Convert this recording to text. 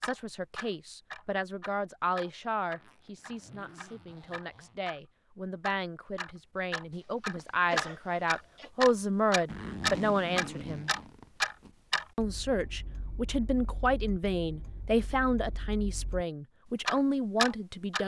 Such was her case, but as regards Ali Shar, he ceased not sleeping till next day, when the bang quitted his brain, and he opened his eyes and cried out, "O Zumurrud!" but no one answered him. On search, which had been quite in vain, they found a tiny spring, which only wanted to be dug